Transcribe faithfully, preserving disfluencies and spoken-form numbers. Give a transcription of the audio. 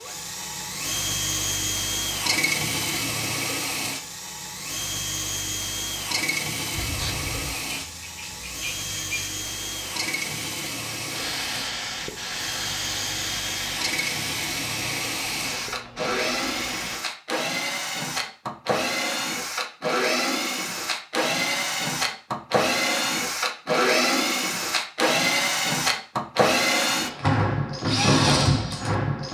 (no speech)